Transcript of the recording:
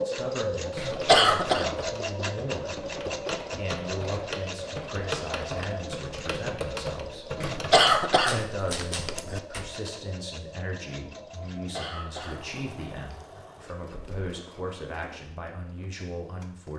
stubbornness and reluctance to criticize ends which present themselves. What it does is that persistence and energy in use of means to achieve the end from a proposed course of action by unusual, unforeseen